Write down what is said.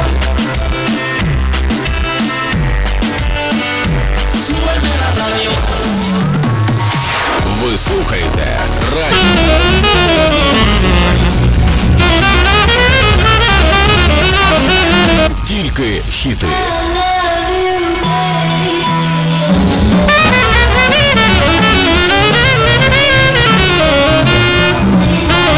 Ви слухаєте радіо. Тільки хіти.